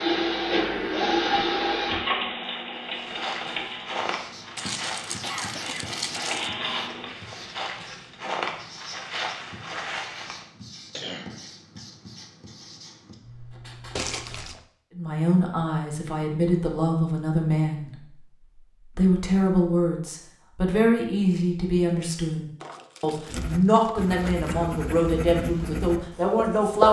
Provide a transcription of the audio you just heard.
In my own eyes, if I admitted the love of another man, they were terrible words, but very easy to be understood. Knocking them in among the rhododendrons as though there weren't no flowers.